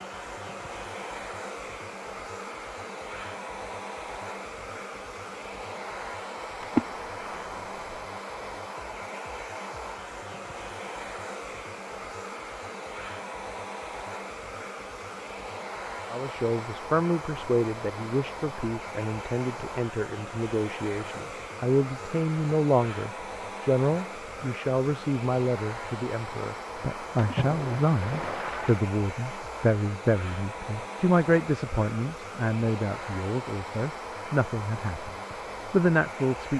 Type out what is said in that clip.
Balashov was firmly persuaded that he wished for peace and intended to enter into negotiations. "I will detain you no longer. General, you shall receive my letter to the Emperor." "But I shall resign," said the warden, very, very weakly. To my great disappointment, and no doubt to yours also, nothing had happened. With a natural sweetness